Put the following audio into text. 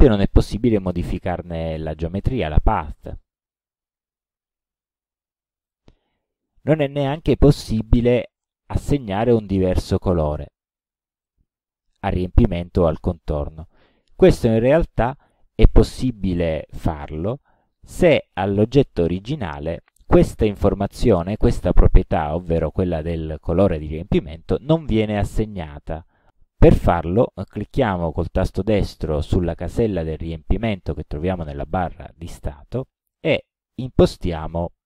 ovviamente non è possibile modificarne la geometria, la path. Non è neanche possibile assegnare un diverso colore al riempimento o al contorno. Questo in realtà è possibile farlo se all'oggetto originale questa informazione, questa proprietà, ovvero quella del colore di riempimento, non viene assegnata. Per farlo clicchiamo col tasto destro sulla casella del riempimento che troviamo nella barra di stato e impostiamo